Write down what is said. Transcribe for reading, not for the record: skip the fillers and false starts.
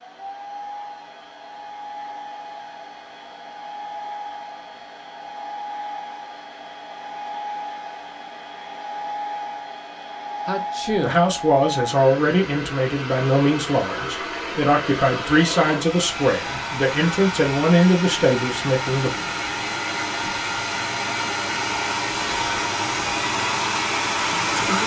The house was, as already intimated, by no means large. It occupied 3 sides of a square, the entrance and one end of the stables making the